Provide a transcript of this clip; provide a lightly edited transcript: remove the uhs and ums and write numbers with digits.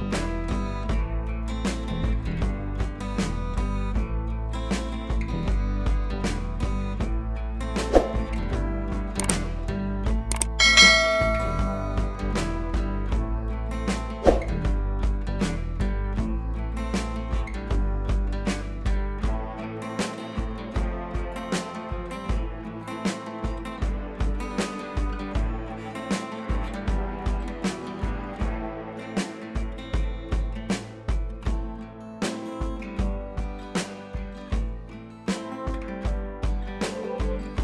(no speech)